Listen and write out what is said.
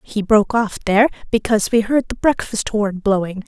He broke off there because we heard the breakfast horn blowing.